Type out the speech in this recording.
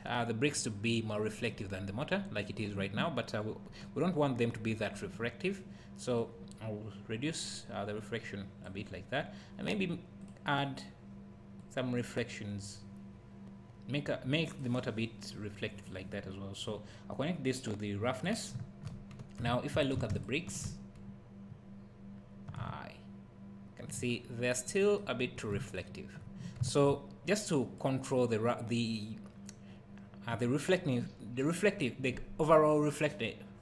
the brakes to be more reflective than the motor like it is right now, but we don't want them to be that refractive, so I'll reduce the reflection a bit like that, and maybe add some reflections, make the motor a bit reflective like that as well. So I'll connect this to the roughness. Now if I look at the brakes, I can see they're still a bit too reflective. So just to control the overall